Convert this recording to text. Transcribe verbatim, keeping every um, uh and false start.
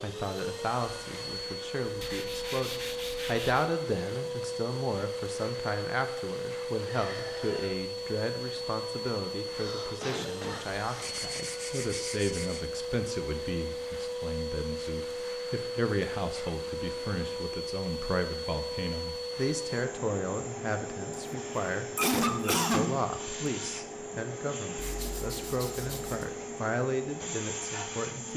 I thought it a fallacy which would surely be exploded. I doubted then, and still more for some time afterward, when held to a dread responsibility for the position which I occupied. What a saving of expense it would be, exclaimed Ben-Zoof, if every household could be furnished with its own private volcano. These territorial inhabitants require municipal law, police, and government, thus broken in part, violated in its important